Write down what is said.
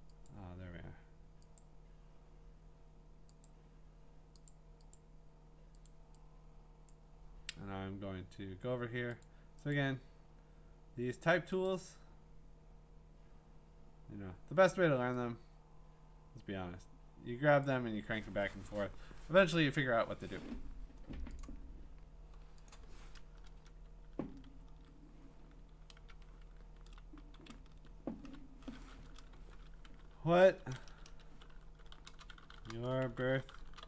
Oh, there we are. And now I'm going to go over here. So again, these type tools, you know, the best way to learn them, let's be honest, you grab them and you crank them back and forth. Eventually you figure out what to do. What your birth